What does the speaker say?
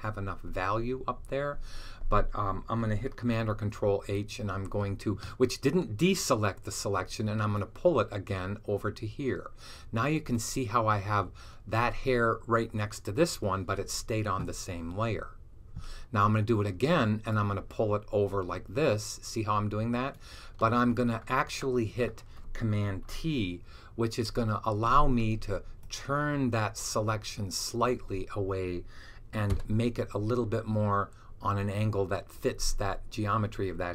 have enough value up there. But I'm going to hit Command or Control H, and I'm going to, which didn't deselect the selection, and I'm going to pull it again over to here. Now you can see how I have that hair right next to this one, but it stayed on the same layer. Now I'm going to do it again, and I'm going to pull it over like this. See how I'm doing that? But I'm going to actually hit Command T, which is going to allow me to turn that selection slightly away and make it a little bit more on an angle that fits that geometry of that